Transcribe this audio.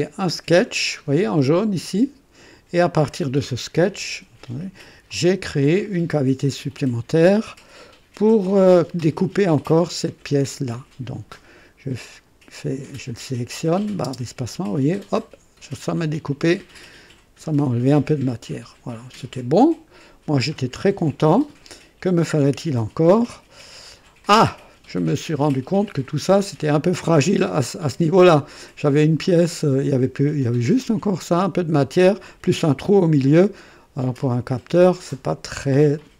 un sketch, vous voyez, en jaune ici, et à partir de ce sketch, j'ai créé une cavité supplémentaire pour découper encore cette pièce-là. Donc, je le sélectionne, barre d'espacement, vous voyez, hop, ça m'a découpé, ça m'a enlevé un peu de matière. Voilà, c'était bon. Moi, j'étais très content. Que me fallait-il encore? Ah, je me suis rendu compte que tout ça, c'était un peu fragile à ce niveau-là. J'avais une pièce, il y avait juste encore ça, un peu de matière, plus un trou au milieu. Alors pour un capteur, c'est pas très